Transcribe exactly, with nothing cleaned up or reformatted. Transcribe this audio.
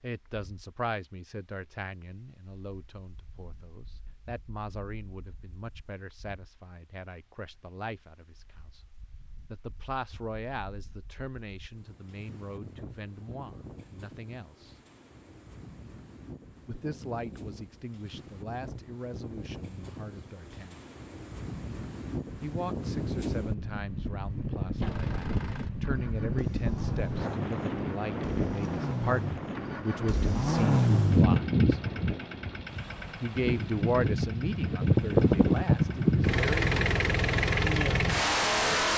"It doesn't surprise me," said D'Artagnan, in a low tone to Porthos, "that Mazarin would have been much better satisfied had I crushed the life out of his council." "That the Place Royale is the termination to the main road to Vendomois, and nothing else." With this light was extinguished the last irresolution in the heart of D'Artagnan. He walked six or seven times round the Place Royale, turning at every ten steps to look at the light of Milady's apartment, which was to be seen through the blinds. "He gave De Wardes a meeting on Thursday last in this very room."